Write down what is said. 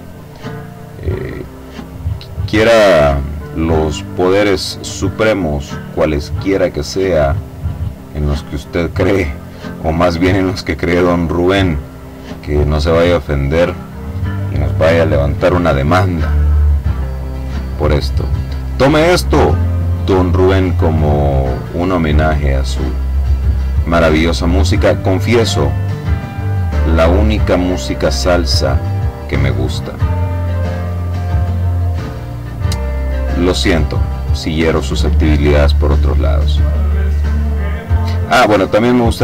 quiera los poderes supremos, cualesquiera que sea, en los que usted cree, o más bien en los que cree don Rubén, que no se vaya a ofender y nos vaya a levantar una demanda por esto. Tome esto, don Rubén, como un homenaje a su maravillosa música. Confieso, la única música salsa que me gusta. Lo siento si hiero susceptibilidades por otros lados. Bueno, también me gusta